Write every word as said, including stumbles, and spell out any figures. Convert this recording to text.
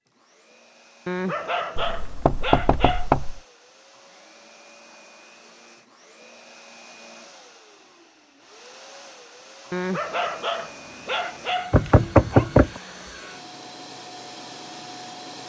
Mm, mm,